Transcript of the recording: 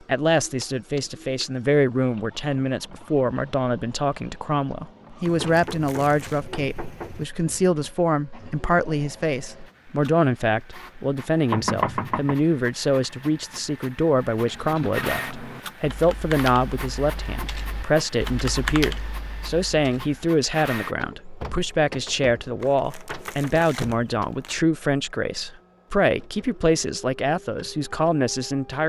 At last they stood face to face in the very room where 10 minutes before Mordaunt had been talking to Cromwell. He was wrapped in a large rough cape, which concealed his form and partly his face. Mordaunt, in fact, while defending himself, had maneuvered so as to reach the secret door by which Cromwell had left, had felt for the knob with his left hand, pressed it, and disappeared. So saying, he threw his hat on the ground, pushed back his chair to the wall, and bowed to Mordaunt with true French grace. "Pray, keep your places like Athos, whose calmness is entirely